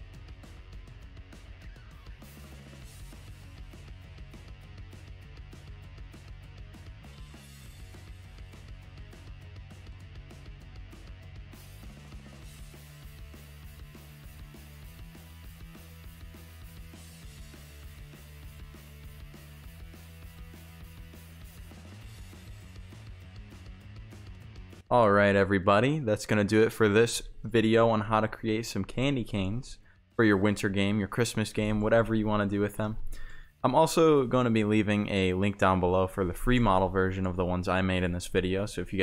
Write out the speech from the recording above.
Alright everybody, that's going to do it for this video on how to create some candy canes for your winter game, your Christmas game, whatever you want to do with them. I'm also going to be leaving a link down below for the free model version of the ones I made in this video, so if you